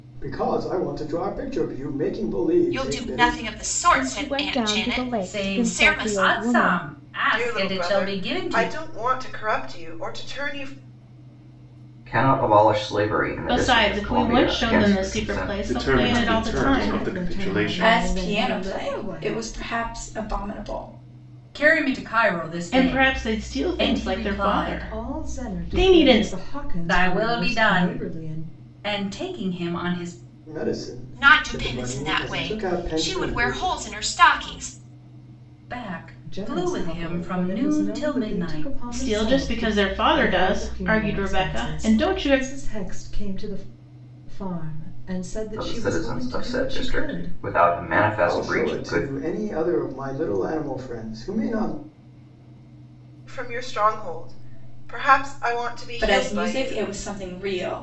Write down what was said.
Because I want to draw a picture of you making believe. You'll do nothing of the sort, said Aunt Janet. Saying Sarah must want some. Ask, and it shall be given to you. I don't want to corrupt you or to turn you. Cannot abolish slavery in the Besides, if we would show them the secret place, they'll play in it all the time. As piano playing, it was perhaps abominable. Carry me to Cairo this day. And perhaps they'd steal things like their father. They needn't. Thy will be done. And taking him on his medicine. Not do penance in that way. She would wear holes in her stockings. Back. Flew with him from noon till midnight. Steal just because their father does, argued Rebecca. And don't you... Mrs. Hext came to the farm and said that she was citizens of said district, without a manifest breach of good... any other of my little animal friends who may not... From your stronghold. Perhaps I want to be... But as music, it was something real.